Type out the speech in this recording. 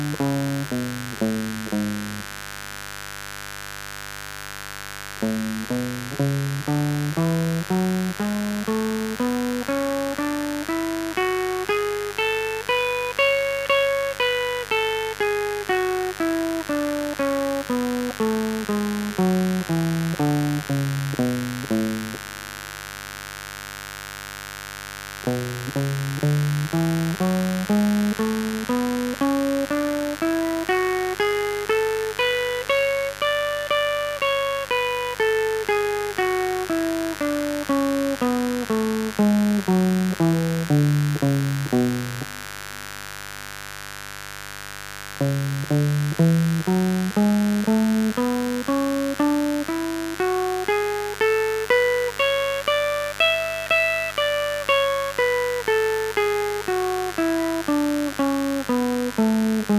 (no speech)